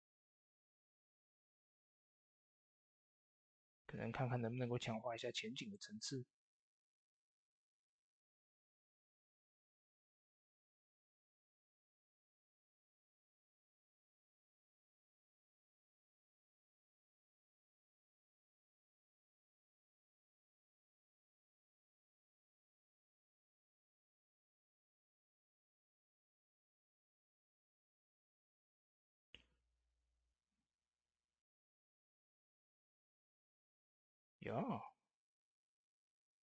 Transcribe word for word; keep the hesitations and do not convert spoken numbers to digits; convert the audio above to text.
可能看看能不能够强化一下前景的层次。呀，